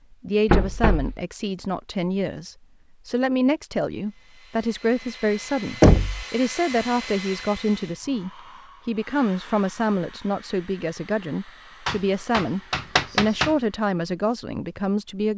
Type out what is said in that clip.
The age of a salmon exceeds not 10 years. So let me next tell you that his growth is very sudden. It is said that after he is got into the sea, he becomes from a salmonlet not so big as a gudgeon to be a salmon, in as short a time as a gosling becomes to be a